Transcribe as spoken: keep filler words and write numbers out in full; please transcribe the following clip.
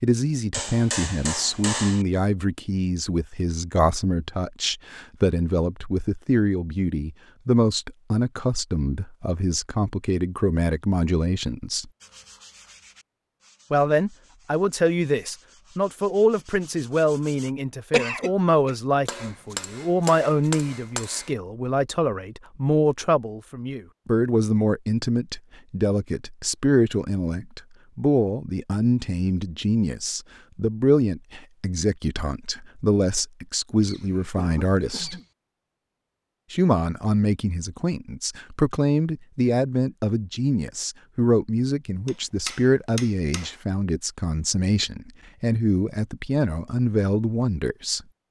It is easy to fancy him sweeping the ivory keys with his gossamer touch that enveloped with ethereal beauty the most unaccustomed of his complicated chromatic modulations. Well then, I will tell you this. Not for all of Prince's well-meaning interference, or Moa's liking for you, or my own need of your skill, will I tolerate more trouble from you. Bird was the more intimate, delicate, spiritual intellect. Bull, the untamed genius, the brilliant executant, the less exquisitely refined artist. Schumann, on making his acquaintance, proclaimed the advent of a genius who wrote music in which the spirit of the age found its consummation, and who, at the piano, unveiled wonders.